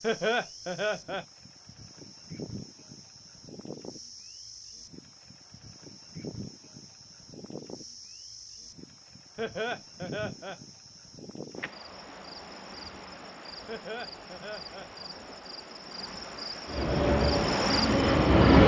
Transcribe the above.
(no speech)